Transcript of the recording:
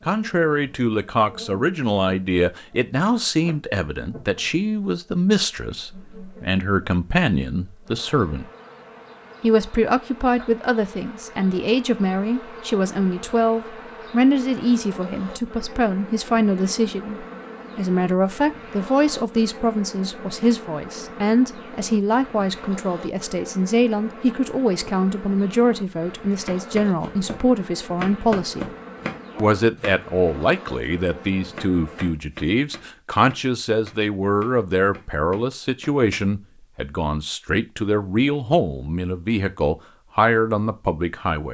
Contrary to Lecoq's original idea, it now seemed evident that she was the mistress and her companion the servant. He was preoccupied with other things, and the age of Mary, she was only 12, rendered it easy for him to postpone his final decision. As a matter of fact, the voice of these provinces was his voice, and, as he likewise controlled the estates in Zeeland, he could always count upon a majority vote in the States General in support of his foreign policy. Was it at all likely that these two fugitives, conscious as they were of their perilous situation, had gone straight to their real home in a vehicle hired on the public highway?